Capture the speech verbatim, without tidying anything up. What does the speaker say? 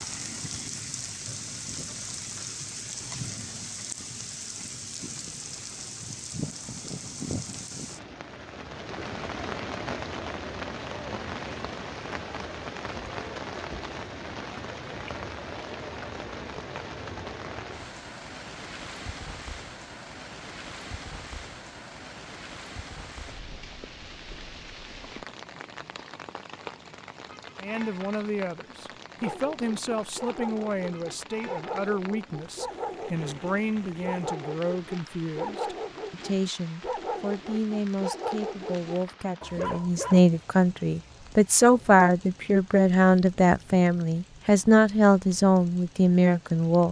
And of one of the others. He felt himself slipping away into a state of utter weakness, and his brain began to grow confused. Reputation for being a most capable wolf catcher in his native country, but so far the purebred hound of that family has not held his own with the American wolf.